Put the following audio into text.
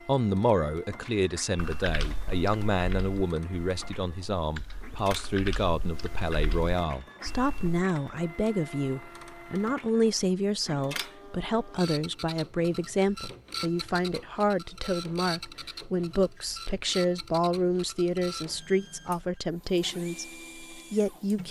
On the morrow, a clear December day, a young man and a woman who rested on his arm passed through the garden of the Palais Royal. Stop now, I beg of you, and not only save yourselves, but help others by a brave example, for you find it hard to toe the mark when books, pictures, ballrooms, theaters, and streets offer temptations. Yet you